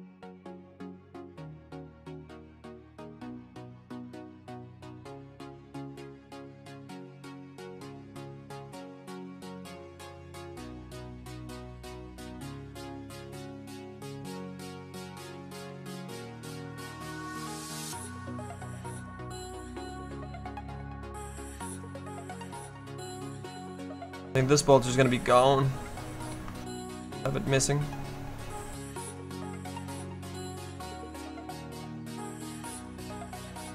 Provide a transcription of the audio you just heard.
I think this bolter's gonna be gone. I have it missing.